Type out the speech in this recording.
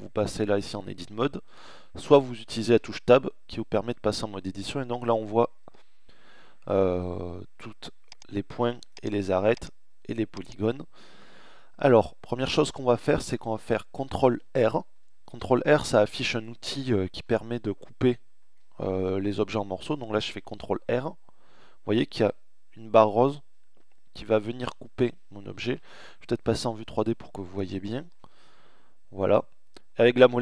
vous passez là ici en Edit Mode, soit vous utilisez la touche Tab qui vous permet de passer en mode édition, et donc là on voit tous les points et les arêtes et les polygones. Alors, première chose qu'on va faire, c'est qu'on va faire CTRL-R. CTRL-R, ça affiche un outil qui permet de couper les objets en morceaux. Donc là, je fais CTRL-R. Vous voyez qu'il y a une barre rose qui va venir couper mon objet. Je vais peut-être passer en vue 3D pour que vous voyez bien. Voilà. Avec la molette